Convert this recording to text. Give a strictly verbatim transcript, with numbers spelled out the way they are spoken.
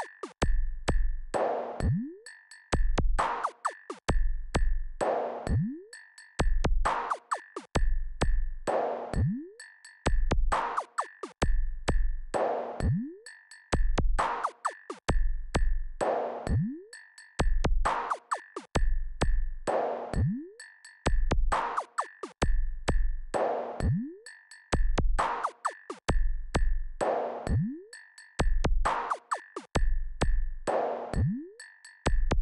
(no speech)